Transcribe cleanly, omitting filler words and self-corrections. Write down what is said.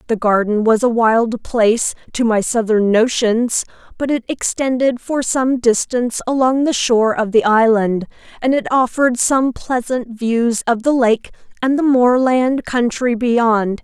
The garden was a wild place to my southern notions, but it extended for some distance along the shore of the island, and it offered some pleasant views of the lake and the moorland country beyond.